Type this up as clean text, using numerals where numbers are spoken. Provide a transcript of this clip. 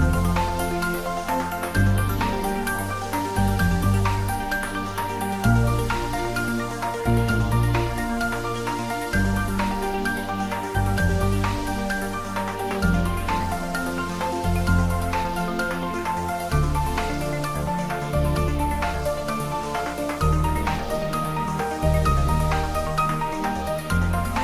(no speech)